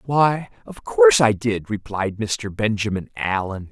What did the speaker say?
"Why, of course I did," replied Mr. Benjamin Allen.